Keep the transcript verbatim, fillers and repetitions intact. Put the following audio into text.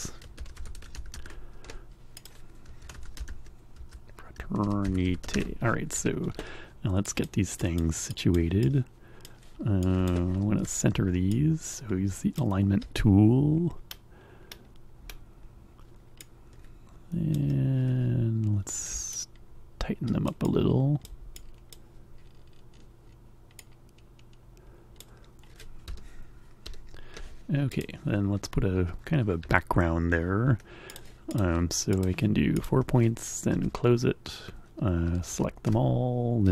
Fraternity. All right, so now let's get these things situated. Uh, I'm going to center these. So use the alignment tool. And let's tighten them up a little. Okay, then let's put a kind of a background there. Um, so I can do four points, then close it, uh, select them all,